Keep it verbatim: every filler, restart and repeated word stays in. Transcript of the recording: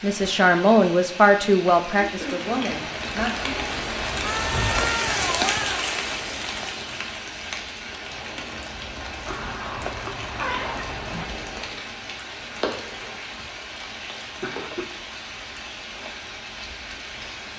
Missus Charmone was far too well-practiced a woman not